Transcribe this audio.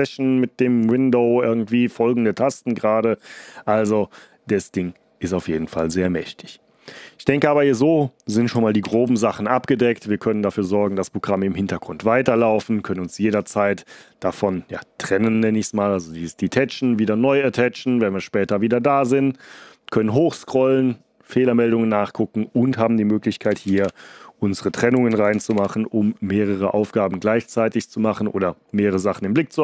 mit dem Window irgendwie folgende Tasten gerade. Also das Ding ist auf jeden Fall sehr mächtig. Ich denke aber hier so sind schon mal die groben Sachen abgedeckt. Wir können dafür sorgen, dass Programme im Hintergrund weiterlaufen, können uns jederzeit davon trennen, nenne ich es mal. Also dieses Detachen, wieder neu attachen, wenn wir später wieder da sind. Können hochscrollen, Fehlermeldungen nachgucken und haben die Möglichkeit hier unsere Trennungen reinzumachen, um mehrere Aufgaben gleichzeitig zu machen oder mehrere Sachen im Blick zu haben.